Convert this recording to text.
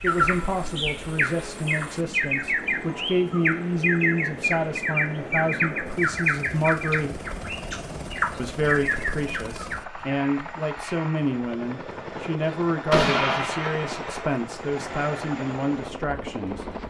It was impossible to resist an existence which gave me an easy means of satisfying 1,000 caprices of Marguerite. It was very capricious, and, like so many women, she never regarded as a serious expense those 1,001 distractions